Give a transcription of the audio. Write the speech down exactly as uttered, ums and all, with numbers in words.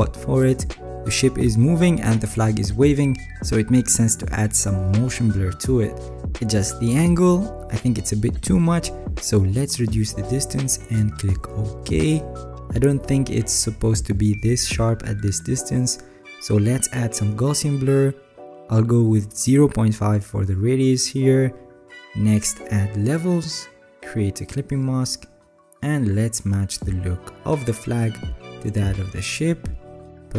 But for it, the ship is moving and the flag is waving, so it makes sense to add some motion blur to it. Adjust the angle, I think it's a bit too much, so let's reduce the distance and click OK. I don't think it's supposed to be this sharp at this distance, so let's add some Gaussian blur. I'll go with zero point five for the radius here. Next, add levels, create a clipping mask, and let's match the look of the flag to that of the ship.